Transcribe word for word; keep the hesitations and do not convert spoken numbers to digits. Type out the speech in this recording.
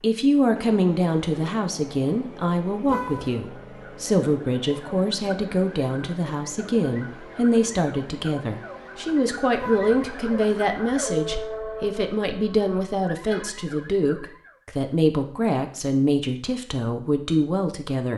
If you are coming down to the house again, I will walk with you." Silverbridge, of course, had to go down to the house again, and they started together. She was quite willing to convey that message, if it might be done without offence to the Duke, that Mabel Grex and Major Tifto would do well together.